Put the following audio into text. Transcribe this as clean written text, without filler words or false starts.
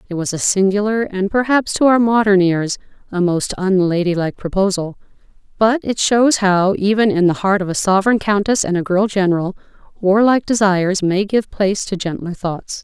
It was a singular, and perhaps to our modern ears, a most unladylike proposal. But it shows how, even in the heart of a sovereign countess and a girl general, warlike desires may give place to gentler thoughts.